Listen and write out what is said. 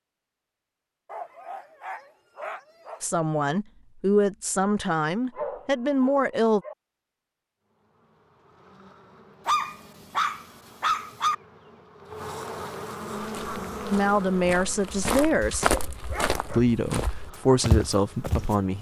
Someone who at some time had been more ill mouthed a mare such as theirs. Bleedo forces itself upon me.